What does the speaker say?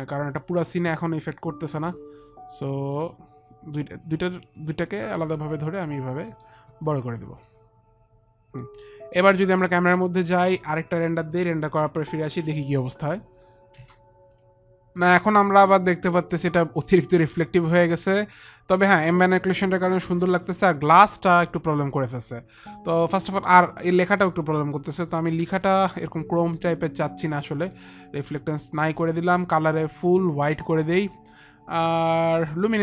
কারণ এটা পুরো সিনে এখন ইফেক্ট করতেছে না। সো দুইটাকে আলাদাভাবে ধরে আমি এইভাবে বড় করে দেবো। এবার যদি আমরা ক্যামেরার মধ্যে যাই, আরেকটা রেন্ডার দিই, রেন্ডার করার পরে ফিরে আসি, দেখি কী অবস্থা হয়। না, এখন আমরা আবার দেখতে পাচ্ছি এটা অতিরিক্ত রিফ্লেক্টিভ হয়ে গেছে। তবে হ্যাঁ, অ্যানিমেশনটার কারণে সুন্দর লাগতেছে, আর গ্লাসটা একটু প্রবলেম করে ফেলছে। তো ফার্স্ট অফ অল আর এই লেখাটাও একটু প্রবলেম করতেছে। তো আমি লেখাটা এরকম ক্রোম টাইপের চাচ্ছি না আসলে, রিফ্লেক্টেন্স নাই করে দিলাম, কালারে ফুল হোয়াইট করে দেই, আর